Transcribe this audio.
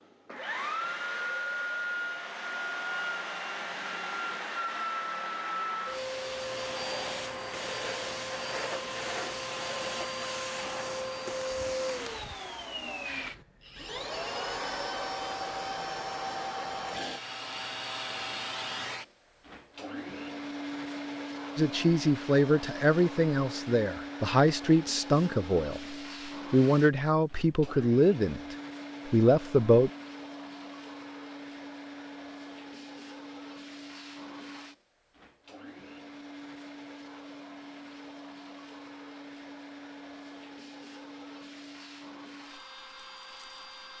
A cheesy flavor to everything else there. The high street stunk of oil. We wondered how people could live in it. We left the boat